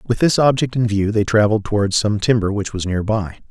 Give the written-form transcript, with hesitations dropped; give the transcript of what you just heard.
With this object in view, they traveled towards some timber which was nearby.